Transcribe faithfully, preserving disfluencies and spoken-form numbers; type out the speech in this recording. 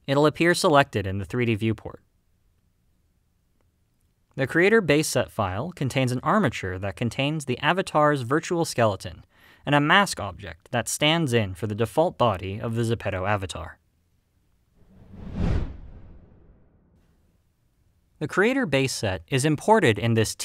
It'll appear selected in the three D viewport. The Creator Baseset file contains an armature that contains the avatar's virtual skeleton and a mask object that stands in for the default body of the Zepeto avatar. The Creator Baseset is imported in this